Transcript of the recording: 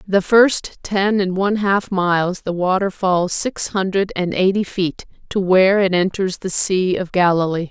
The first 10½ miles the water falls 680 feet to where it enters the Sea of Galilee.